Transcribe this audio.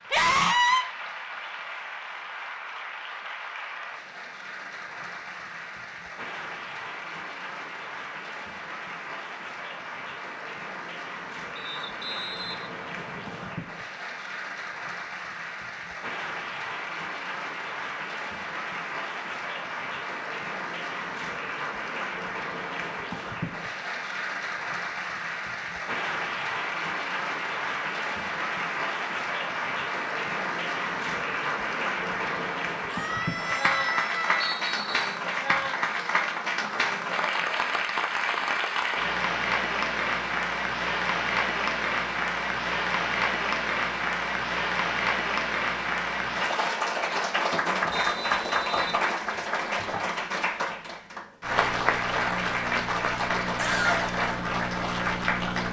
(no speech)